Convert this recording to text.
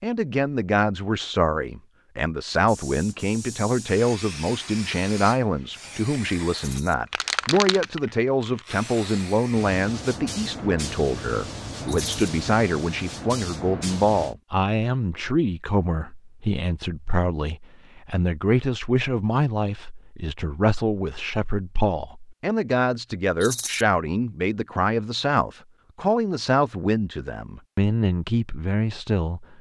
And again the gods were sorry, and the south wind came to tell her tales of most enchanted islands, to whom she listened not, nor yet to the tales of temples in lone lands that the east wind told her, who had stood beside her when she flung her golden ball. "I am Tree Comber," he answered proudly, "and the greatest wish of my life is to wrestle with Shepherd Paul." And the gods together, shouting, made the cry of the south, calling the south wind to them. "Come in and keep very still.